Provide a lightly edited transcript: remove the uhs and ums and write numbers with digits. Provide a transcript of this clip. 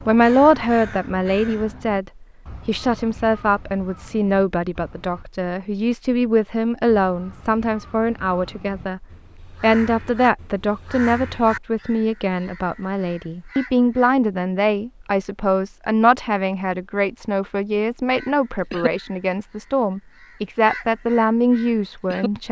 When my lord heard that my lady was dead, he shut himself up and would see nobody but the doctor, who used to be with him alone, sometimes for an hour together. And after that the doctor never talked with me again about my lady. He being blinder than they, I suppose, and not having had a great snow for years, made no preparation against the storm, except that the lambing ewes were in